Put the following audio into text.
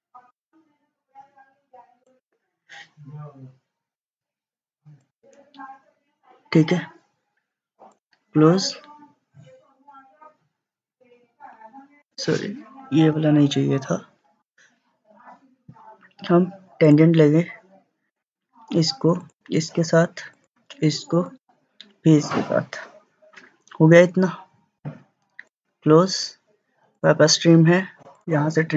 ठीक है, close, sorry ये वाला नहीं चाहिए था। हम टेंजेंट लेंगे इसको इसके साथ, इसको भी इसके साथ। हो गया इतना, क्लोज। वेब स्ट्रीम है, यहाँ से